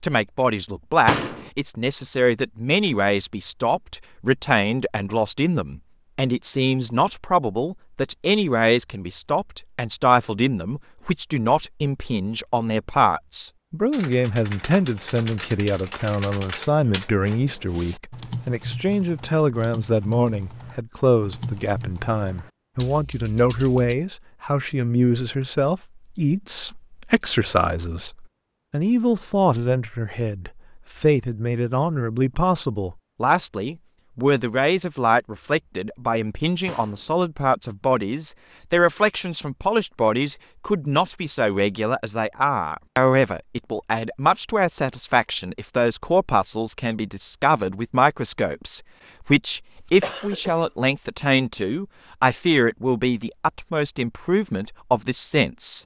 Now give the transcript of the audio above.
To make bodies look black, it's necessary that many rays be stopped, retained and lost in them, and it seems not probable that any rays can be stopped and stifled in them which do not impinge on their parts. Burlingame has intended sending Kitty out of town on an assignment during Easter week. An exchange of telegrams that morning had closed the gap in time. I want you to note her ways, how she amuses herself, eats, exercises. An evil thought had entered her head. Fate had made it honorably possible. Lastly, were the rays of light reflected by impinging on the solid parts of bodies, their reflections from polished bodies could not be so regular as they are. However, it will add much to our satisfaction if those corpuscles can be discovered with microscopes, which, if we shall at length attain to, I fear it will be the utmost improvement of this sense.